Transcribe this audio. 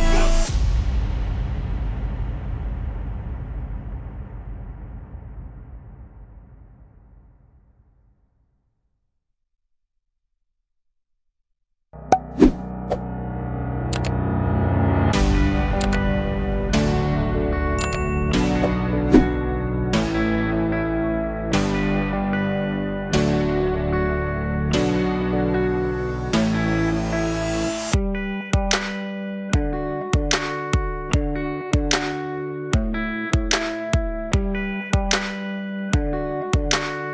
(no speech)